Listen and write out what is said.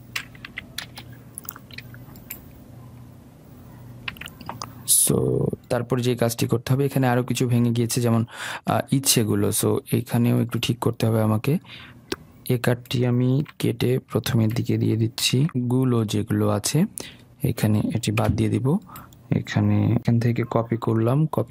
So তারপর যে কাজটি করতে হবে, এখানে আরও কিছু ভেঙে গিয়েছে যেমন ইচ্ছেগুলো, সো এখানেও একটু ঠিক করতে হবে আমাকে। এই কার্ডটি আমি কেটে প্রথমের দিকে দিয়ে দিচ্ছি, গুলো যেগুলো আছে এখানে এটি বাদ দিয়ে দিব। এখান থেকে কপি করলাম,